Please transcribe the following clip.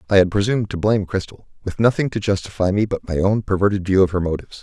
I had presumed to blame Crystal, with nothing to justify me but my own perverted view of her motives.